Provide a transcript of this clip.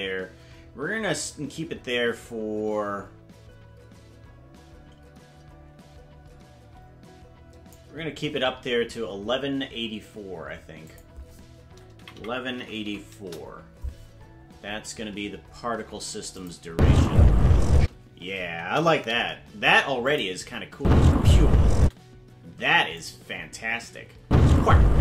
there. We're gonna keep it there for... We're gonna keep it up there to 1184, I think. 1184. That's gonna be the particle system's duration. Yeah, I like that. That already is kind of cool. Phew. That is fantastic.